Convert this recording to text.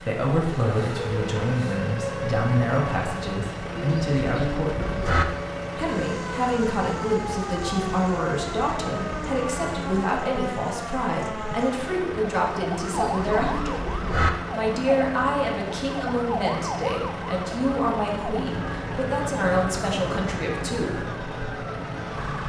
They overflowed into the adjoining rooms, down the narrow passages, and into the outer courtyard. Henry, having caught a glimpse of the chief armorer's daughter, had accepted without any false pride, and had frequently dropped in to supper thereafter. My dear, I am a king among men today, and you are my queen, but that's in our own special country of two.